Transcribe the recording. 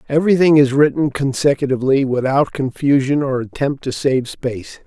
Everything is written consecutively without confusion or attempt to save space.